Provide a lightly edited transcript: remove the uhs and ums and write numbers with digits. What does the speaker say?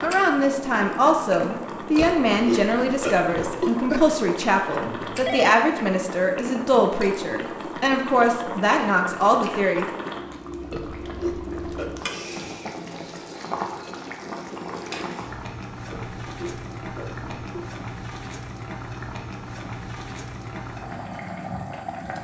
Around this time also, the young man generally discovers in compulsory chapel that the average minister is a dull preacher, and of course that knocks all the theory.